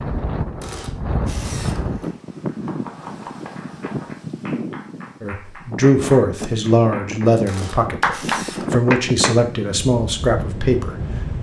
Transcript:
Drew forth his large leathern pocket, from which he selected a small scrap of paper